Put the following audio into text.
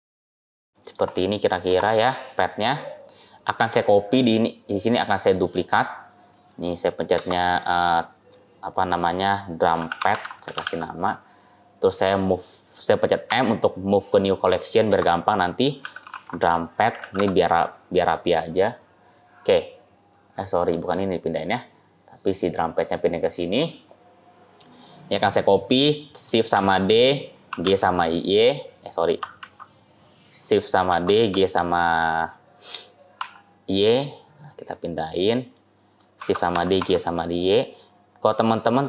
Seperti ini kira-kira ya padnya. Akan saya copy di sini, akan saya duplikat. Ini saya pencetnya drum pad, saya kasih nama. Terus saya pencet M untuk move ke new collection biar gampang nanti. Drum pad ini biar rapi aja. Oke. Sorry, bukan ini pindahin ya. Tapi si drum padnya pindah ke sini. Ini akan saya copy, shift sama D, G sama Y. Shift sama D, G sama Y, kita pindahin. Shift sama D, G sama Y. Kalau teman-teman